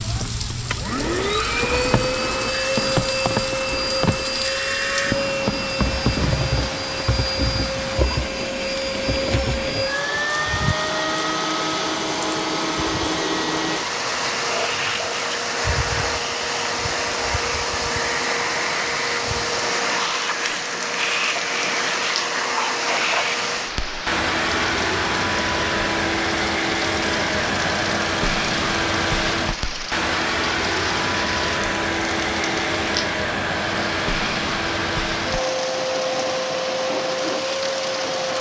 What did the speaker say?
(no speech)